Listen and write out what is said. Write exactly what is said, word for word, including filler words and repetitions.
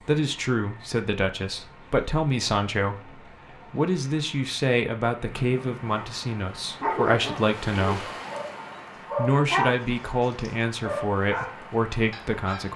"That is true," said the Duchess. "But tell me, Sancho, what is this you say about the cave of Montesinos, for I should like to know. Nor should I be called to answer for it, or take the consequences."